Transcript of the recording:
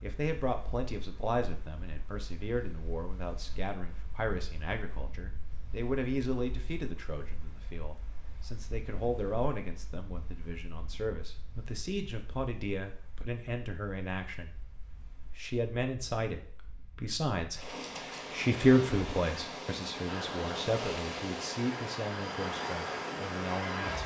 If they had brought plenty of supplies with them, and had persevered in the war without scattering for piracy and agriculture, they would have easily defeated the Trojans in the field, since they could hold their own against them with the division on service. But the siege of Potidæa put an end to her inaction. She had men inside it. Besides, she feared for the place. Forces for this war separately to exceed the Samian force strength of the Alamanes.